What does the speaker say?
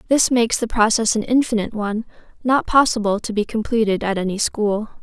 This makes the process an infinite one, not possible to be completed at any school.